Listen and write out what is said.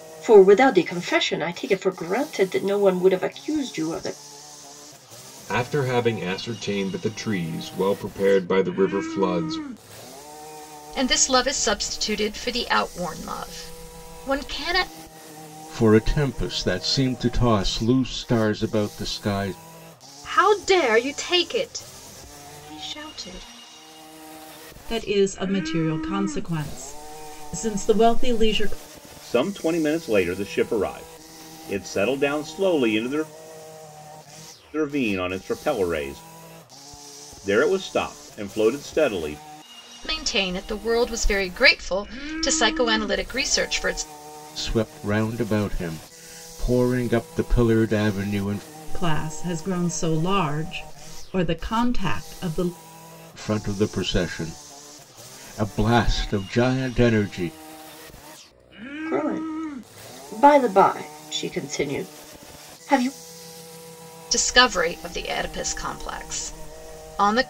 For without the confession, I take it for granted that no one would have accused you of it. After having ascertained that the trees, well prepared by the river floods, and this love is substituted for the outworn love, one cannot... For a tempest that seemed to toss loose stars about the sky. How dare you take it? He shouted. That is of material consequence, since the wealthy leisure... Some 20 minutes later, the ship arrived. It settled down slowly into the ravine on its propeller rays. There it was stopped and floated steadily. Maintain that the world was very grateful to psychoanalytic research for its... Swept round about him, pouring up the pillared avenue, and... Class has grown so large, or the contact of the... front of the procession. A blast of giant energy. Growing. By the by, she continued, have you... Discovery of the Oedipus complex. On the...